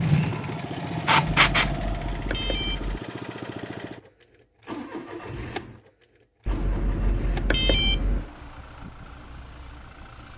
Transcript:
(no speech)